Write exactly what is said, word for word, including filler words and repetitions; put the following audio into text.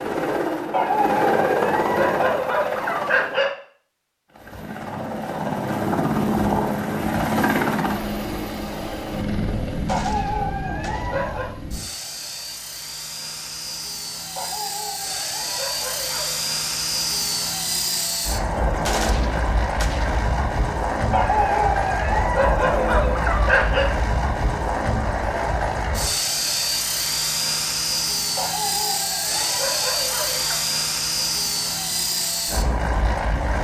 (no speech)